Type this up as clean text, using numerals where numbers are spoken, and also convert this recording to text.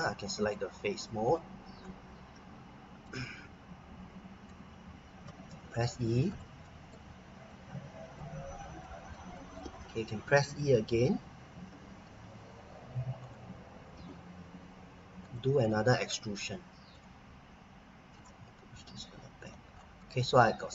I can select the face mode, press E. Okay, you can press E again. Do another extrusion. Okay, so I got